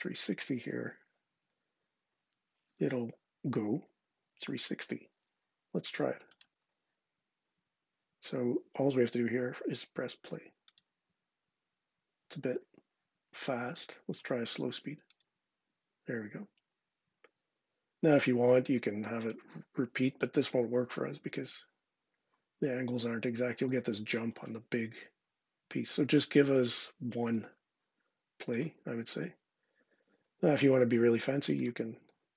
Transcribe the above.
360 here, it'll go 360. Let's try it. So all we have to do here is press play. It's a bit fast. Let's try a slow speed. There we go. Now, if you want, you can have it repeat, but this won't work for us because the angles aren't exact. You'll get this jump on the big piece. So just give us one play, I would say. Now, if you want to be really fancy, you can